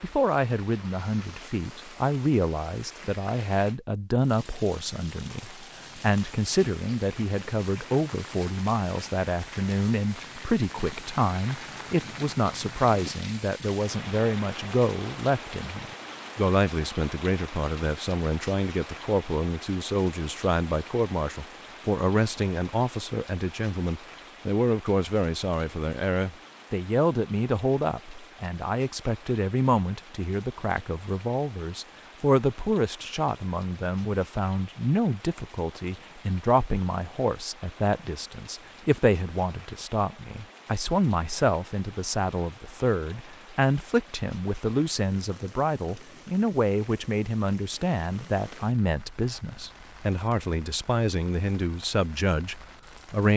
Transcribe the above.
Before I had ridden the 100 feet I realized that I had a done-up horse under me, and considering that he had covered over 40 miles that afternoon in pretty quick time, it was not surprising that there wasn't very much go left in him. Golightly spent the greater part of that summer in trying to get the corporal and the 2 soldiers tried by court-martial for arresting an officer and a gentleman. They were, of course, very sorry for their error. They yelled at me to hold up, and I expected every moment to hear the crack of revolvers, for the poorest shot among them would have found no difficulty in dropping my horse at that distance, if they had wanted to stop me. I swung myself into the saddle of the 3rd, and flicked him with the loose ends of the bridle in a way which made him understand that I meant business. And heartily despising the Hindu sub-judge, arranged